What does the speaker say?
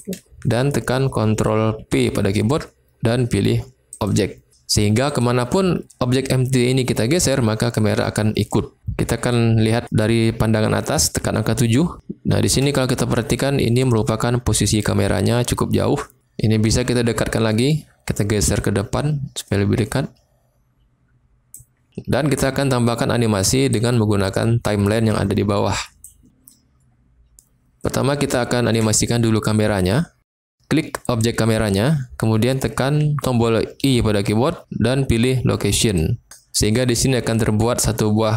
dan tekan Ctrl P pada keyboard dan pilih objek. Sehingga kemanapun objek MT ini kita geser, maka kamera akan ikut. Kita akan lihat dari pandangan atas, tekan angka 7. Nah, di sini kalau kita perhatikan, ini merupakan posisi kameranya cukup jauh. Ini bisa kita dekatkan lagi, kita geser ke depan supaya lebih dekat. Dan kita akan tambahkan animasi dengan menggunakan timeline yang ada di bawah. Pertama kita akan animasikan dulu kameranya. Klik objek kameranya, kemudian tekan tombol I pada keyboard dan pilih location. Sehingga di sini akan terbuat satu buah